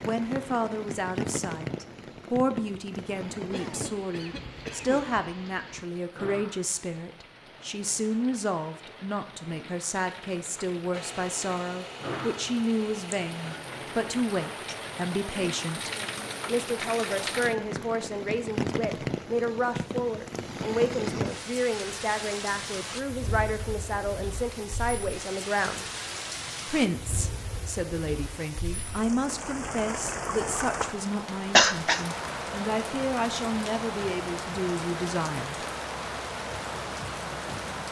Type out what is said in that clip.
When her father was out of sight, poor Beauty began to weep sorely. Still having naturally a courageous spirit, she soon resolved not to make her sad case still worse by sorrow, which she knew was vain, but to wait and be patient. Mr. Tulliver, spurring his horse and raising his whip, made a rush forward, and Wakem's horse, rearing and staggering backward, threw his rider from the saddle and sent him sideways on the ground. "Prince," said the lady frankly, "I must confess that such was not my intention, and I fear I shall never be able to do as you desire."